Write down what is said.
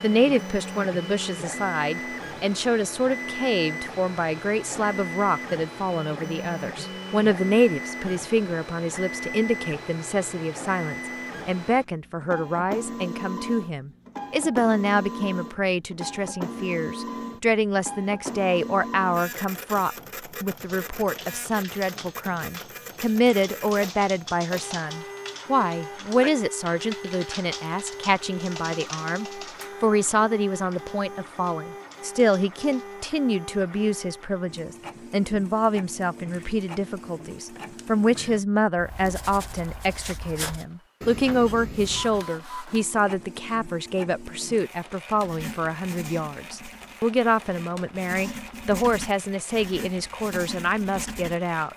The native pushed one of the bushes aside and showed a sort of cave formed by a great slab of rock that had fallen over the others. One of the natives put his finger upon his lips to indicate the necessity of silence, and beckoned for her to rise and come to him. Isabella now became a prey to distressing fears, dreading lest the next day or hour come fraught with the report of some dreadful crime, committed or abetted by her son. "Why, what is it, Sergeant?" the lieutenant asked, catching him by the arm, for he saw that he was on the point of falling. Still, he continued to abuse his privileges and to involve himself in repeated difficulties, from which his mother as often extricated him. Looking over his shoulder, he saw that the Kaffirs gave up pursuit after following for 100 yards. "We'll get off in a moment, Mary. The horse has an assegai in his quarters, and I must get it out."